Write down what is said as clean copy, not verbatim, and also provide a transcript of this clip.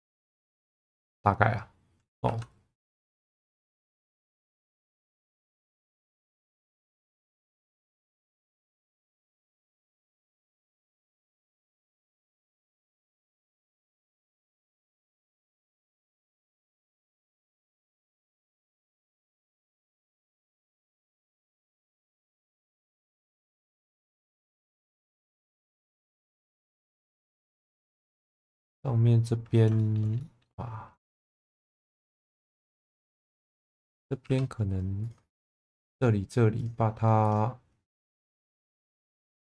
大概啊，哦。上面这边啊，这边可能这里把它